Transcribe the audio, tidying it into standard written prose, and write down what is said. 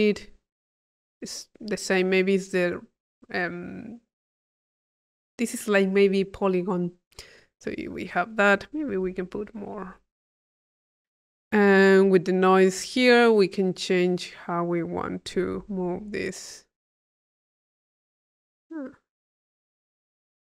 It's the same. Maybe it's the this is like maybe polygon. So we have that. Maybe we can put more. And with the noise here, we can change how we want to move this.